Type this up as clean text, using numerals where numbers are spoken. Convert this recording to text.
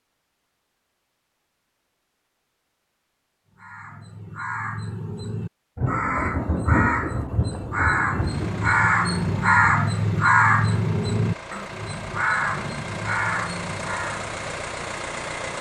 (no speech)